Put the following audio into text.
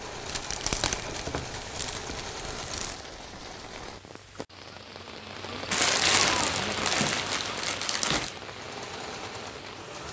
(no speech)